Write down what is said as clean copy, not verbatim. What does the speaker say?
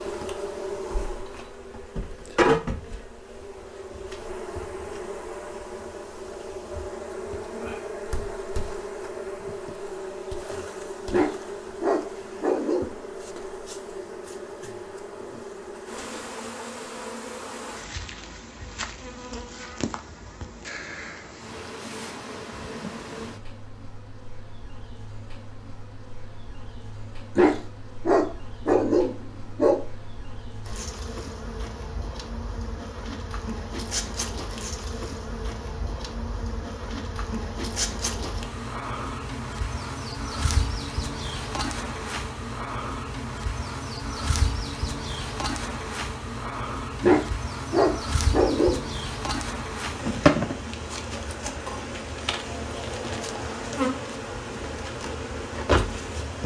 (no speech)